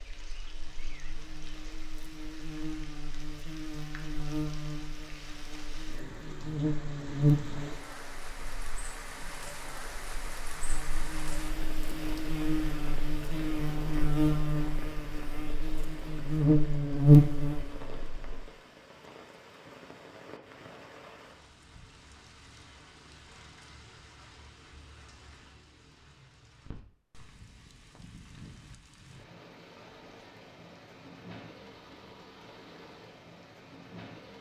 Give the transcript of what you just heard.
(no speech)